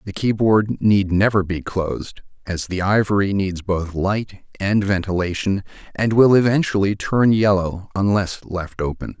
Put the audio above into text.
The keyboard need never be closed, as the ivory needs both light and ventilation and will eventually turn yellow unless left open.